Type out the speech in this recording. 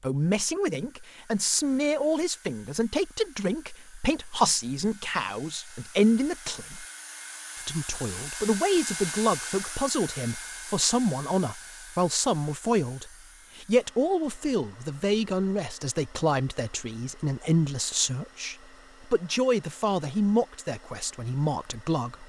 go messing with ink, and smear all his fingers, and take to drink, paint hussies and cows, and end in the clink. And toiled, but the ways of the Glug folk puzzled him, for some won honour, while some were foiled. Yet all were filled with a vague unrest as they climbed their trees in an endless search. But joy the father he mocked their quest when he marked a Glug